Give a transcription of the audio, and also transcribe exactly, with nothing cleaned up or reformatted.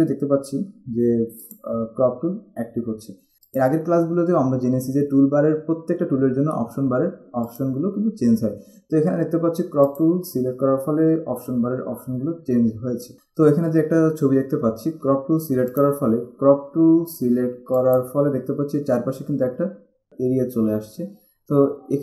দেখতে পাচ্ছি যে ক্রপ টুল অ্যাক্টিভ হচ্ছে। এর আগের ক্লাসগুলোতেও আমরা জেনেছি যে টুল বারের প্রত্যেকটা টুলের জন্য অপশন বারের অপশনগুলো কিন্তু চেঞ্জ হয়। তো এখানে দেখতে পাচ্ছি ক্রপ টুল সিলেক্ট করার ফলে অপশন বারের অপশনগুলো চেঞ্জ হয়েছে। তো এখানে যে একটা ছবি দেখতে পাচ্ছি ক্রপ টুল সিলেক্ট করার ফলে ক্রপ টুল সিলেক্ট করার ফলে দেখতে পাচ্ছি চারপাশে কিন্তু একটা এরিয়া চলে আসছে। তো